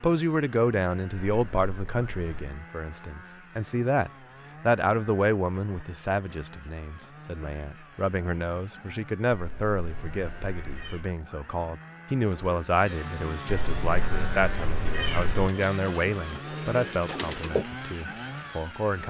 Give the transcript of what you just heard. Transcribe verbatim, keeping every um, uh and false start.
Suppose you were to go down into the old part of the country again, for instance, and see that. That out-of-the-way woman with the savagest of names," said my aunt, rubbing her nose, for she could never thoroughly forgive Peggotty for being so called. He knew as well as I did that it was just as likely at that time of year I was going down there whaling, but I felt complimented too. For, according